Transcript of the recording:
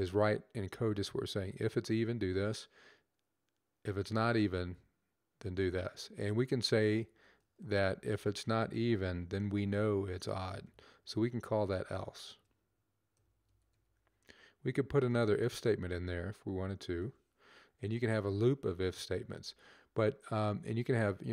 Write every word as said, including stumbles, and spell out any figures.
is write in code just what we're saying. If it's even, do this. If it's not even, then do this. And we can say that if it's not even, then we know it's odd. So we can call that else. We could put another if statement in there if we wanted to. And you can have a loop of if statements. But, um, and you can have, you